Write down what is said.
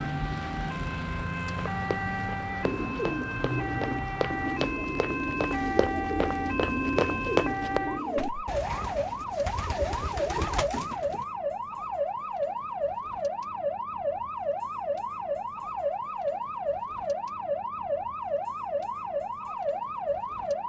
(no speech)